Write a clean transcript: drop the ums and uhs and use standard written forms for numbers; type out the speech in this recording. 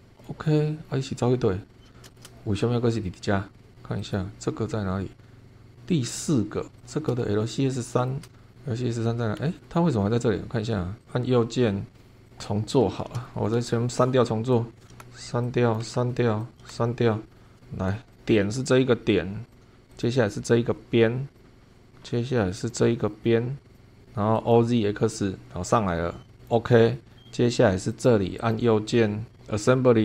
OK， 一起招一对。为什么要搁是伫遮？看一下这个在哪里？第4个，这个的 LCS3 在哪？它为什么还在这里？我看一下，按右键重做好了。我再全部删掉重做，删掉。来，点是这一个点，接下来是这一个边，然后 OZX， 然后上来了。OK， 接下来是这里，按右键 Assembly。